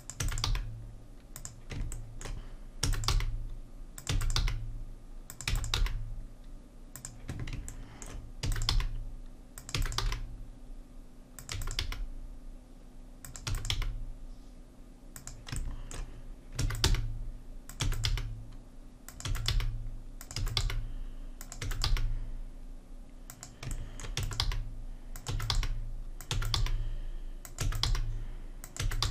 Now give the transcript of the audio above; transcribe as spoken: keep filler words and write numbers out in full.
(no speech)